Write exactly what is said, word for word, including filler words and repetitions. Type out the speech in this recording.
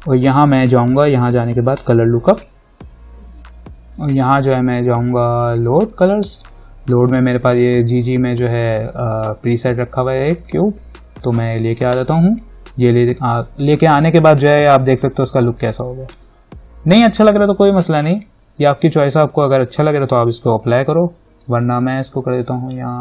और यहाँ मैं जाऊँगा, यहाँ जाने के बाद कलर लुकअप, और यहाँ जो है मैं जाऊँगा लोड कलर्स। लोड में मेरे पास ये जी जी में जो है प्रीसेट रखा हुआ है एक क्यूब, तो मैं लेके आ जाता हूँ। ये ले लेके आने के बाद जो है आप देख सकते हो उसका लुक कैसा होगा। नहीं अच्छा लग रहा तो कोई मसला नहीं, ये आपकी चॉइस है। आपको अगर अच्छा लग रहा तो आप इसको अप्लाई करो, वरना मैं इसको कर देता हूँ यहाँ